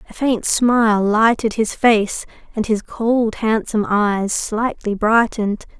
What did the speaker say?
A faint smile lighted his face, and his cold, handsome eyes slightly brightened.